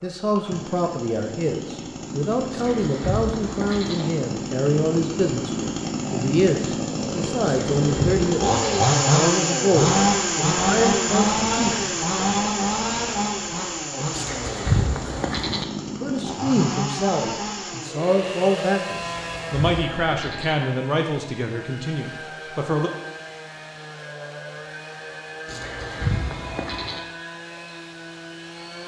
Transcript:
This house and property are his, without counting the 1,000 crowns in hand to carry on his business with. And he is, besides, only 30 years old, strong as a bull, with an iron constitution. Heard a scream from Sally, and saw her fall backward. The mighty crash of cannon and rifles together continued, but for a little...